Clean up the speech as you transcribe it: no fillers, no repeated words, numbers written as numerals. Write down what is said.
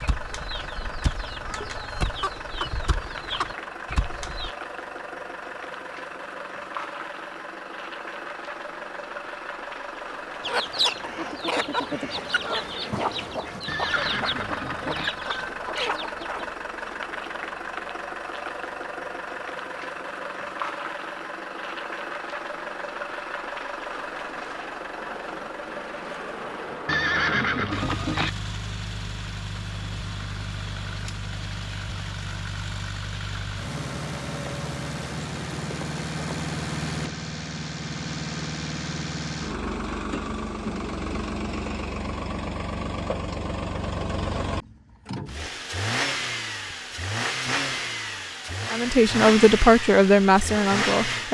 Lamentation over the departure of their master and uncle.